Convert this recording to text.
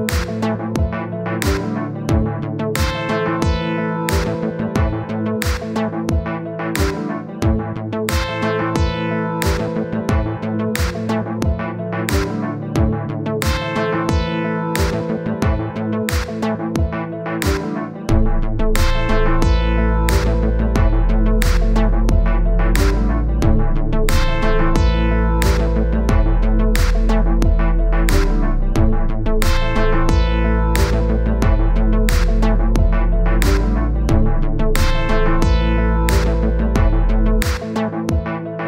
(no speech)